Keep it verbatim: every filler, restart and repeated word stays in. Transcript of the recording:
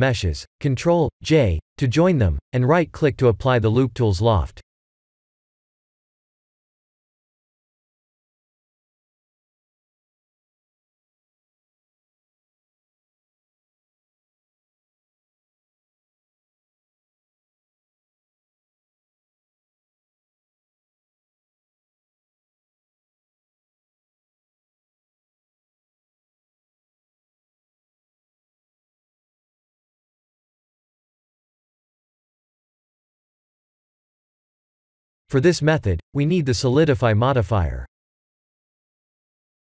meshes, control J to join them, and right-click to apply the Loop Tools Loft. For this method, we need the Solidify modifier.